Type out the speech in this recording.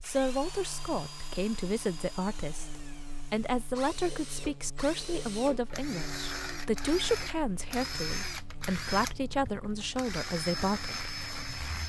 Sir Walter Scott came to visit the artist, and as the latter could speak scarcely a word of English, the two shook hands heartily and clapped each other on the shoulder as they parted.